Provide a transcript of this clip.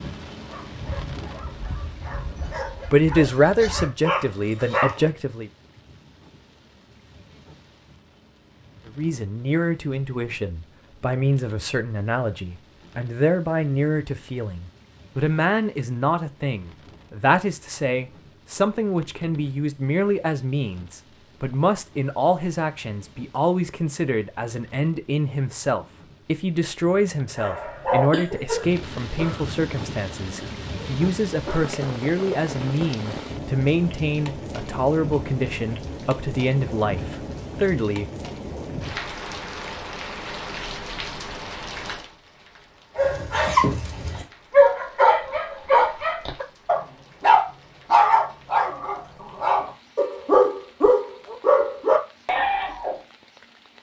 But it is rather subjectively than objectively. The reason nearer to intuition by means of a certain analogy, and thereby nearer to feeling. But a man is not a thing, that is to say, something which can be used merely as means, but must in all his actions be always considered as an end in himself. If he destroys himself in order to escape from painful circumstances, he uses a person merely as a mean to maintain a tolerable condition up to the end of life. Thirdly,